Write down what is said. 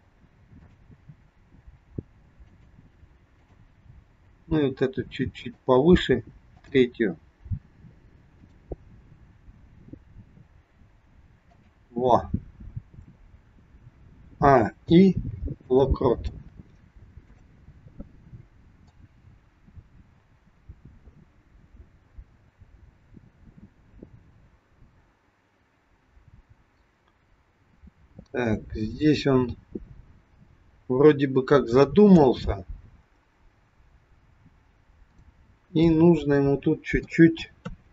Ну и вот эту чуть-чуть повыше, третью. Во. И локрот. Так, здесь он вроде бы как задумался. И нужно ему тут чуть-чуть